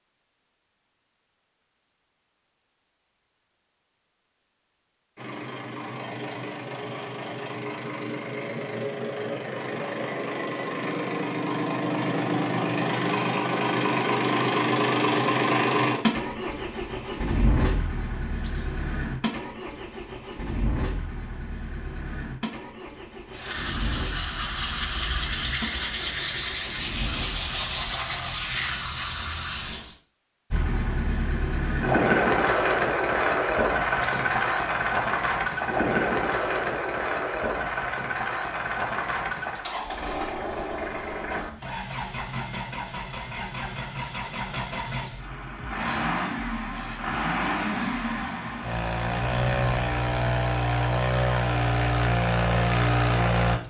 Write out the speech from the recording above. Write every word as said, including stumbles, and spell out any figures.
(no speech)